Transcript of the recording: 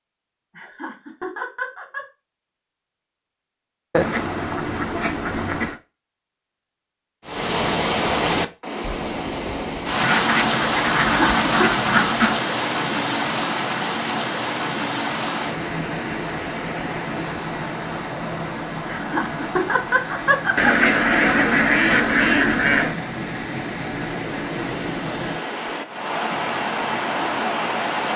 (no speech)